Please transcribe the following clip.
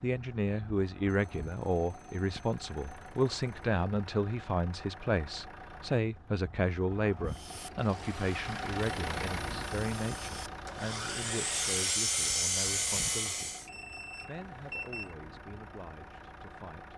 The engineer who is irregular or irresponsible will sink down until he finds his place, say as a casual labourer, an occupation irregular in its very nature and in which there is little or no responsibility. Men have always been obliged to fight